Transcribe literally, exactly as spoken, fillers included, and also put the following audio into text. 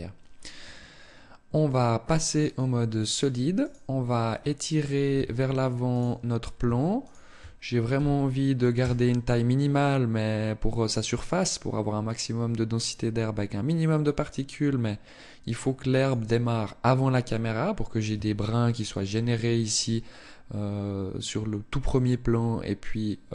On va passer au mode solide, on va étirer vers l'avant notre plan. J'ai vraiment envie de garder une taille minimale mais pour sa surface, pour avoir un maximum de densité d'herbe avec un minimum de particules, mais il faut que l'herbe démarre avant la caméra pour que j'ai des brins qui soient générés ici euh, sur le tout premier plan et puis